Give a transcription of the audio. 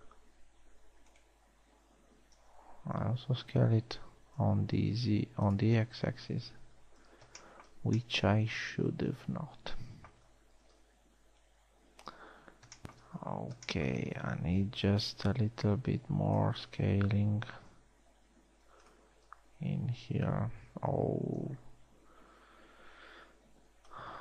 I also scale it on the x-axis, which I should have not. Okay, I need just a little bit more scaling in here. Oh,